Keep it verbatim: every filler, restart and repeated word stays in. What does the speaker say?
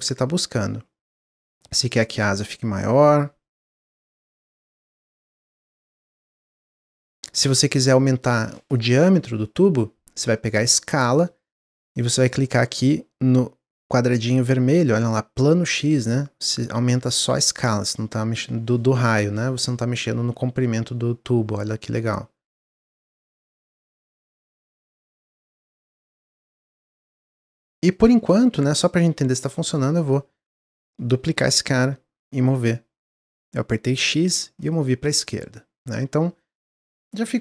que você está buscando. Se quer que a asa fique maior. Se você quiser aumentar o diâmetro do tubo, você vai pegar a escala e você vai clicar aqui no quadradinho vermelho, olha lá, plano X, né? Você aumenta só a escala, você não está mexendo do, do raio, né? Você não está mexendo no comprimento do tubo, olha que legal. E por enquanto, né, só para a gente entender se está funcionando, eu vou duplicar esse cara e mover. Eu apertei X e eu movi para a esquerda, né? Então, já ficou